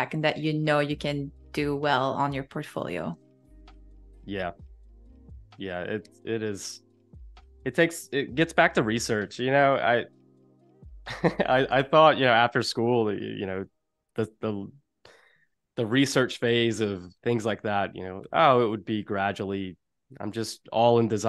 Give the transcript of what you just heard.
and that you know you can do well on your portfolio. Yeah, it is. It gets back to research. You know, I thought, you know, after school, you know, the research phase of things like that, you know, it would be gradually. I'm just all in design